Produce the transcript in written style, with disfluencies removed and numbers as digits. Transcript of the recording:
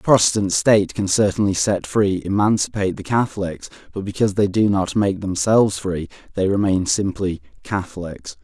Protestant state can certainly set free, emancipate the Catholics, but because they do not make themselves free, they remain simply Catholics.